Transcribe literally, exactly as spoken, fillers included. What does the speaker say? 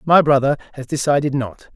My brother has decided not.